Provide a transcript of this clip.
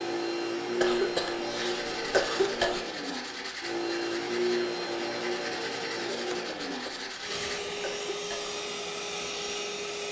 (no speech)